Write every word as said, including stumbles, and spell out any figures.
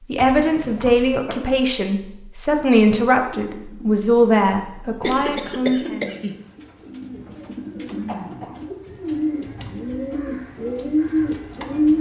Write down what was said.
The evidence of daily occupation, suddenly interrupted, was all there, a quiet content.